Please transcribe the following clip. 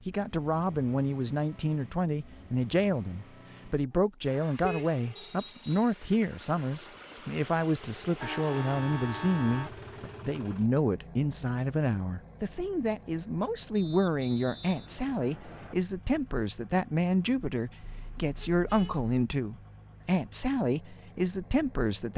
He got to robbing when he was 19 or 20, and they jailed him. But he broke jail and got away. Up north here, summers. If I was to slip ashore without anybody seeing me, they would know it inside of an hour." "The thing that is mostly worrying your Aunt Sally is the tempers that man Jubiter gets your uncle into. Aunt Sally is the tempers that